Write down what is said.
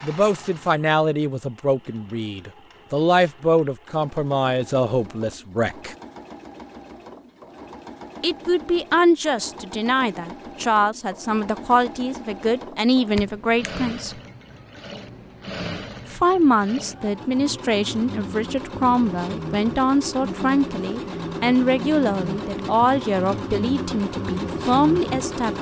The boasted finality was a broken reed. The lifeboat of compromise a hopeless wreck. It would be unjust to deny that Charles had some of the qualities of a good and even of a great prince. 5 months, the administration of Richard Cromwell went on so tranquilly and regularly that all Europe believed him to be firmly established